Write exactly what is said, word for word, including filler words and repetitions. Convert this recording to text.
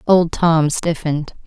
Old Tom stiffened.